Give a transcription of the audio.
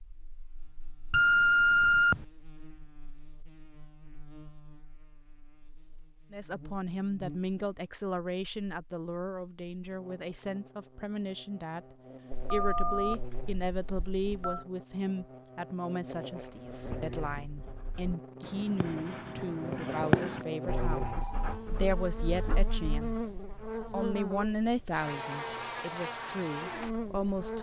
Upon him that mingled exhilaration at the lure of danger with a sense of premonition that, irritably, inevitably was with him at moments such as these. Deadline. And he knew, too, the Wowzer's favorite hounds. There was yet a chance. Only 1 in 1,000, it was true, almost